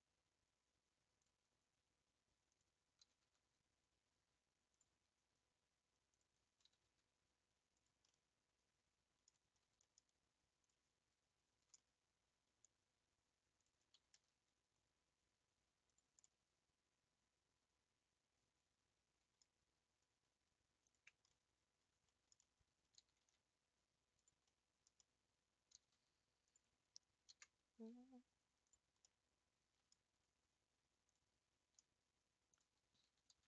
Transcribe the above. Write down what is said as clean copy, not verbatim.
(no speech)